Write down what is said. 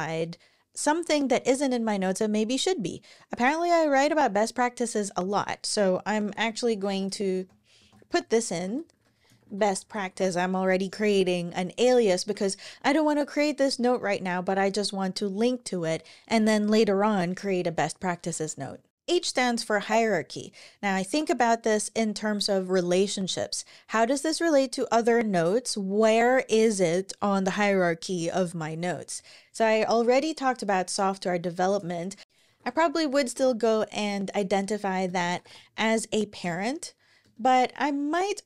something that isn't in my notes and maybe should be. Apparently I write about best practices a lot, so I'm actually going to put this in best practice. I'm already creating an alias because I don't want to create this note right now, but I just want to link to it and then later on create a best practices note. H stands for hierarchy. Now I think about this in terms of relationships. How does this relate to other notes? Where is it on the hierarchy of my notes? So I already talked about software development. I probably would still go and identify that as a parent, but I might